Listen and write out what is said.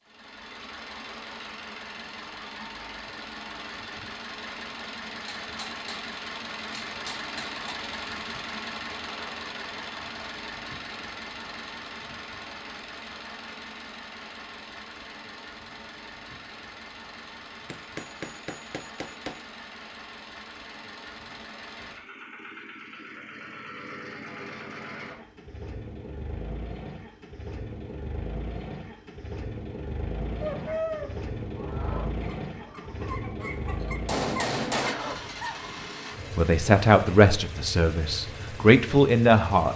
Where they sat out the rest of the service, grateful in their hearts